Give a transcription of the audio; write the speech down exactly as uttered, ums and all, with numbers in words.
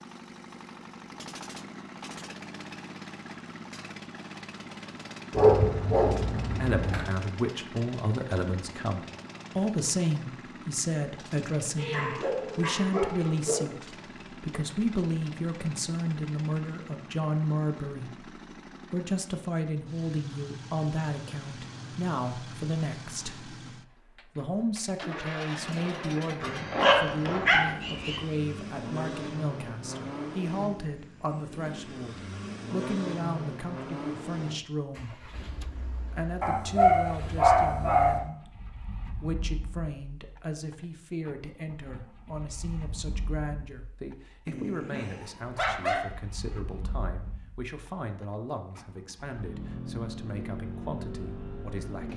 Element out of which all other elements come. All the same, he said, addressing him, we shan't release you, because we believe you're concerned in the murder of John Marbury. We're justified in holding you on that account. Now, for the next. The Home Secretary's made the order for the opening of the grave at Market Milcaster. He halted on the threshold, looking around the comfortably furnished room, and at the two well-dressed young men which it framed, as if he feared to enter on a scene of such grandeur. If we remain at this altitude for a considerable time, we shall find that our lungs have expanded so as to make up in quantity what is lacking